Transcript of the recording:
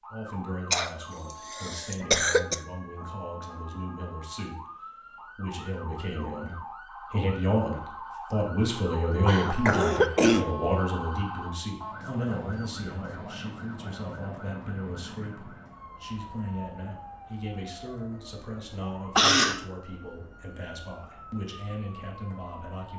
often during the last month, him standing among the rumbling cogs in his new miller's suit, which ill became him. He had yawned, thought wistfully of the old pea jacket and the waters of the deep blue sea. Oh no, let me see how she frees herself off that perilous scrape she's playing at now. He gave a stern, suppressed nod of friendship to our people and passed by, which Anne and Captain Bob had occupied